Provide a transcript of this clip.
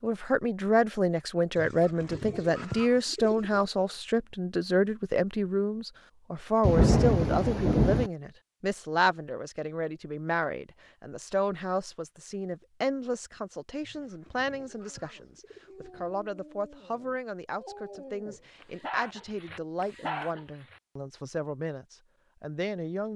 It would have hurt me dreadfully next winter at Redmond to think of that dear stone house all stripped and deserted with empty rooms, or far worse still, with other people living in it. Miss Lavendar was getting ready to be married, and the stone house was the scene of endless consultations and plannings and discussions, with Carlotta the Fourth hovering on the outskirts of things in agitated delight and wonder. For several minutes, and then a young